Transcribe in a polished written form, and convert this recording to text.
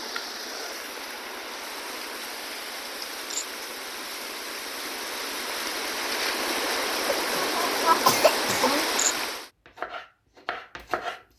(no speech)